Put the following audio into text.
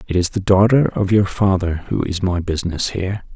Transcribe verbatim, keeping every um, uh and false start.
It is the daughter of your father who is my business here.